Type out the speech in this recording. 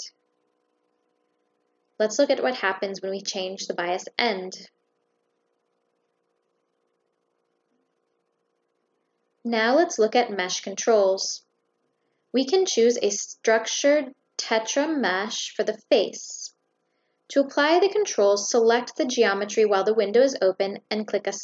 Let's look at what happens when we change the bias end. Now let's look at mesh controls. We can choose a structured tetra mesh for the face. To apply the controls, select the geometry while the window is open and click Assign.